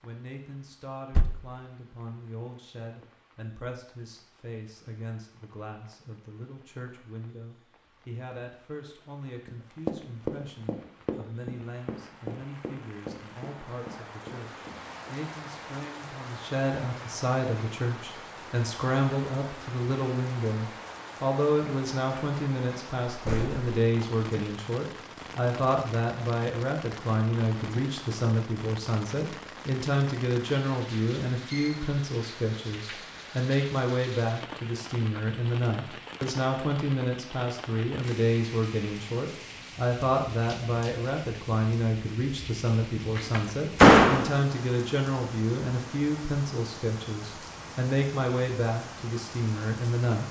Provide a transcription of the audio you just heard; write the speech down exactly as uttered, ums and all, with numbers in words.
When Nathan Stoddard climbed upon the old shed and pressed his face against the glass of the little church window, he had at first only a confused impression of many lamps and many figures in all parts of the church. Nathan sprang upon the shed at the side of the church, and scrambled up to the little window. Although it was now twenty minutes past three and the days were getting short, I thought that by rapid climbing I could reach the summit before sunset, in time to get a general view and a few pencil sketches, and make my way back to the steamer in the night. It was now twenty minutes past three and the days were getting short. I thought that by rapid climbing I could reach the summit before sunset, in time to get a general view and a few pencil sketches, and make my way back to the steamer in the night.